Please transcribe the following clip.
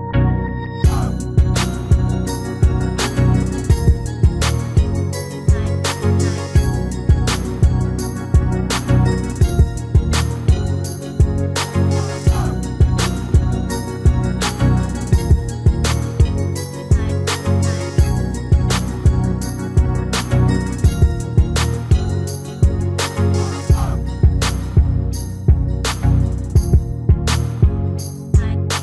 (no speech)